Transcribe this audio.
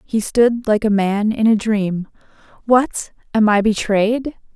He stood like a man in a dream. "What? Am I betrayed?"